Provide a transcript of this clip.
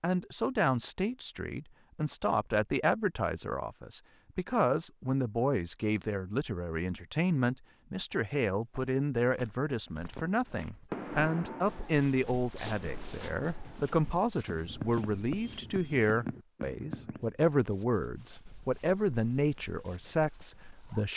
and so down State Street and stopped at the Advertiser office, because when the boys gave their literary entertainment, Mr. Hale put in their advertisement for nothing. And up in the old attic there, the compositors were relieved to hear, whatever the words, whatever the nature or sex, the